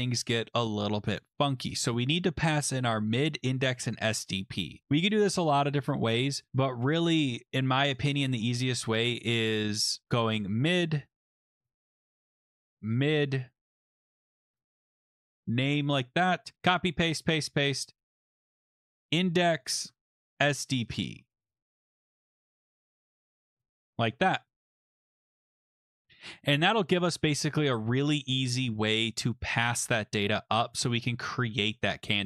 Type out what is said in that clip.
things get a little bit funky. So we need to pass in our mid, index, and SDP. We can do this a lot of different ways, but really, in my opinion, the easiest way is going mid, name like that, copy, paste, paste, paste, index, SDP. Like that. And that'll give us basically a really easy way to pass that data up so we can create that candidate.